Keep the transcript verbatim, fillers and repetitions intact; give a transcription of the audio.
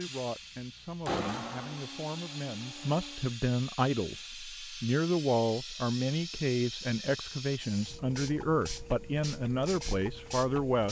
wrought, and some of them, having the form of men, must have been idols. Near the walls are many caves and excavations under the earth, but in another place, farther west,